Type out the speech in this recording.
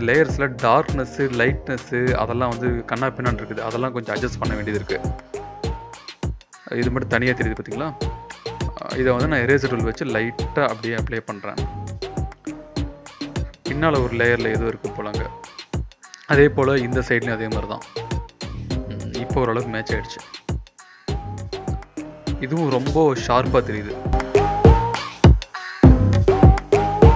லேயர்ஸில் darkness லைட்னஸ்ஸு அதெல்லாம் வந்து கண்ணா பின்னான்னு இருக்குது. அதெல்லாம் கொஞ்சம் அட்ஜஸ்ட் பண்ண வேண்டியது இருக்குது. இது மட்டும் தனியாக தெரியுது பார்த்தீங்களா? இதை வந்து நான் எரேசர் டூல் வச்சு லைட்டாக அப்படியே அப்ளை பண்ணுறேன். பின்னால் ஒரு லேயரில் எதுவும் இருக்குது போலாங்க. அதே போல் இந்த சைட்லையும் அதே மாதிரி தான். இப்போ ஓரளவுக்கு மேட்ச் ஆகிடுச்சு. இதுவும் ரொம்ப ஷார்ப்பாக தெரியுது.